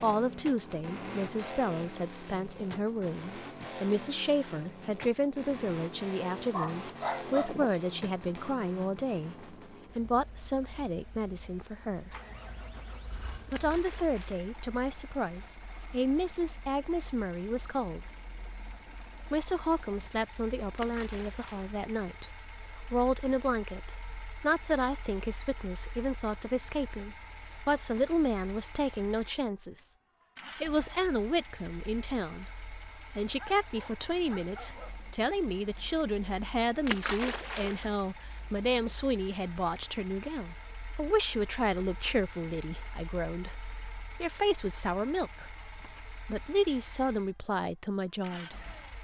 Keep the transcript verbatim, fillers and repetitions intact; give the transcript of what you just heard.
All of Tuesday, Missus Bellows had spent in her room, and Missus Schaefer had driven to the village in the afternoon with word that she had been crying all day, and bought some headache medicine for her. But on the third day, to my surprise, a Missus Agnes Murray was called. Mister Holcomb slept on the upper landing of the hall that night, rolled in a blanket. Not that I think his witness even thought of escaping, but the little man was taking no chances. It was Anna Whitcomb in town, and she kept me for twenty minutes telling me the children had had the measles and how Madame Sweeney had botched her new gown. "I wish you would try to look cheerful, Liddy," I groaned. "Your face with sour milk." But Liddy seldom replied to my jibes.